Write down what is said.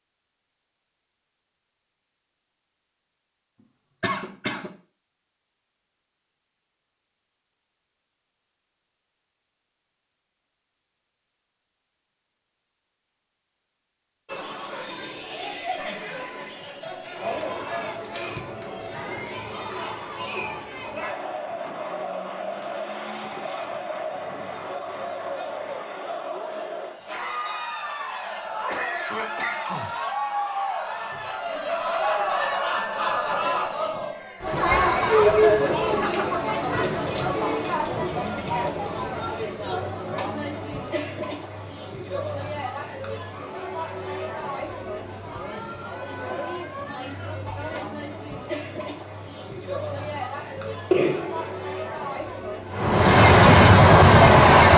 (no speech)